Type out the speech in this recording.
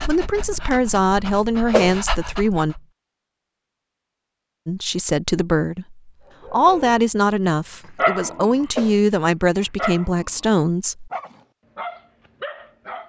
When the Princess Parizade held in her hands the 3 wands, she said to the bird, "All that is not enough. It was owing to you that my brothers became black stones.